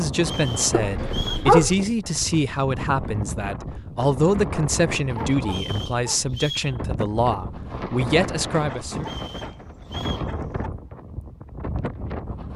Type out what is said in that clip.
As just been said, it is easy to see how it happens that, although the conception of duty implies subjection to the law, we yet ascribe a certain